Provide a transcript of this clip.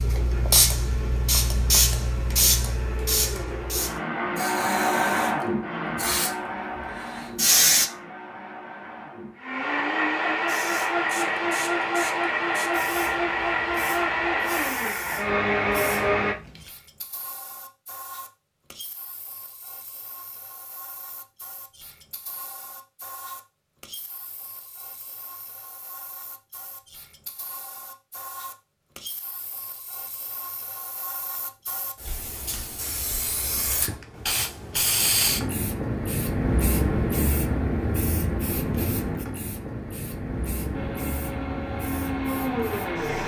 (no speech)